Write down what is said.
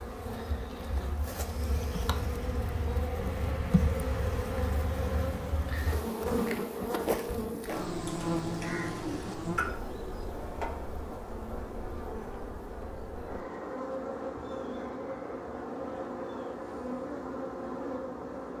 (no speech)